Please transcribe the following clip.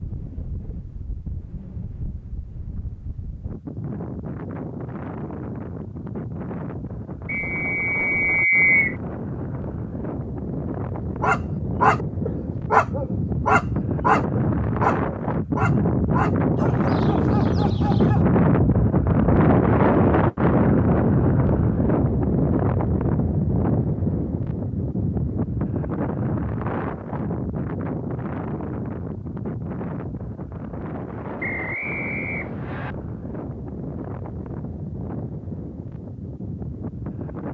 (no speech)